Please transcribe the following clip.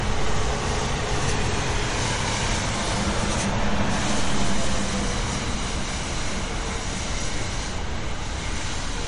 (no speech)